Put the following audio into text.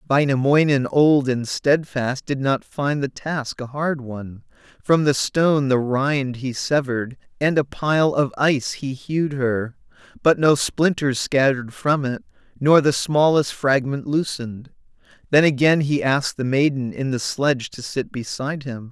Wainamoinen, old and steadfast, did not find the task a hard one. From the stone the rind he severed, and a pile of ice he hewed her. But no splinters scattered from it, nor the smallest fragment loosened. Then again he asked the maiden in the sledge to sit beside him.